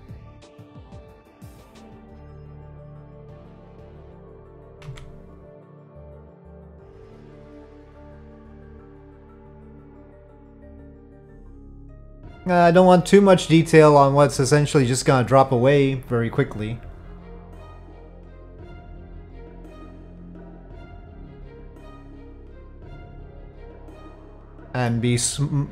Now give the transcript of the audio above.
I don't want too much detail on what's essentially just gonna drop away very quickly. And be